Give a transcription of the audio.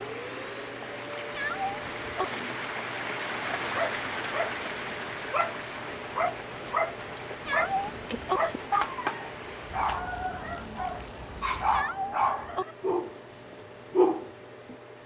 (no speech)